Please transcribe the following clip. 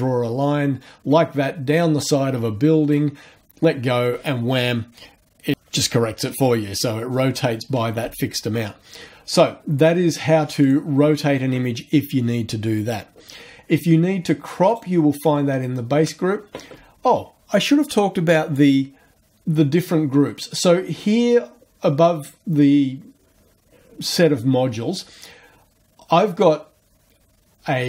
draw a line like that down the side of a building, let go, and wham, it just corrects it for you. So it rotates by that fixed amount. So that is how to rotate an image if you need to do that. If you need to crop, you will find that in the base group. Oh, I should have talked about the different groups. So here above the set of modules, I've got a